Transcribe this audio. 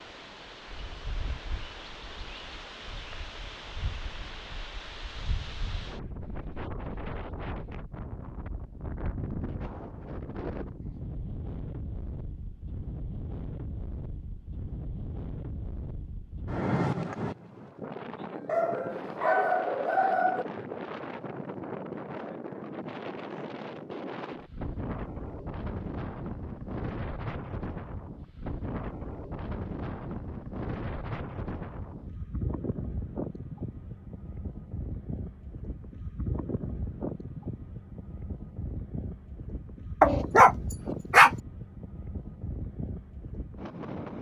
(no speech)